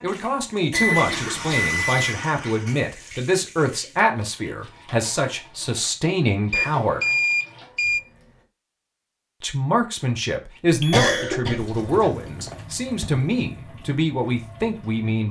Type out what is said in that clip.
It would cost me too much explaining if I should have to admit that this Earth's atmosphere has such sustaining power. Marksmanship is not attributable to whirlwinds seems to me to be what we think we mean